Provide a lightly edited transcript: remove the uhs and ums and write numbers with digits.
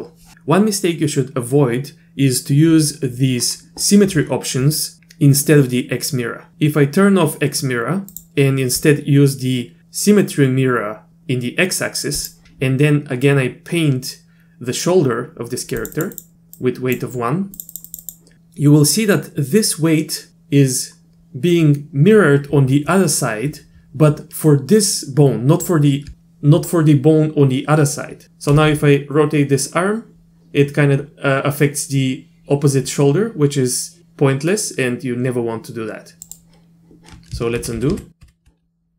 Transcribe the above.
One mistake you should avoid is to use these symmetry options instead of the X mirror. If I turn off X mirror and instead use the symmetry mirror in the X-axis, and then again I paint the shoulder of this character with weight of 1, you will see that this weight is being mirrored on the other side, but for this bone, not for the bone on the other side. So now if I rotate this arm, it kind of affects the opposite shoulder, which is pointless, and you never want to do that. So let's undo.